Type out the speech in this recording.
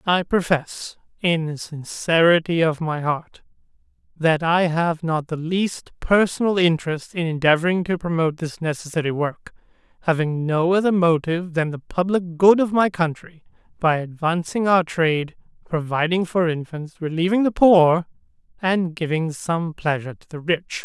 I profess, in the sincerity of my heart, that I have not the least personal interest in endeavoring to promote this necessary work, having no other motive than the public good of my country, by advancing our trade, providing for infants, relieving the poor, and giving some pleasure to the rich.